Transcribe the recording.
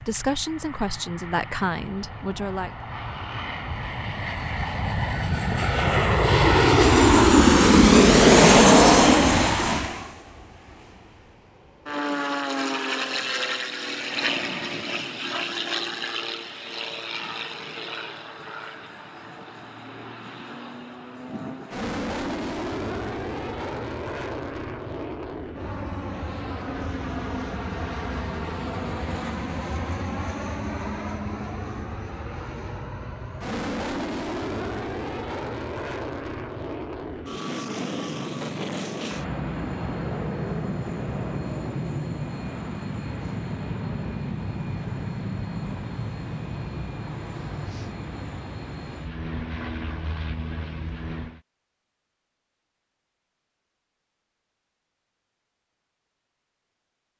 discussions and questions of that kind, which are like